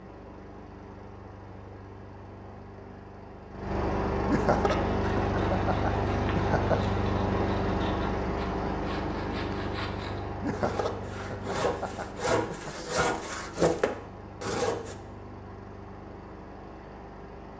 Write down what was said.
(no speech)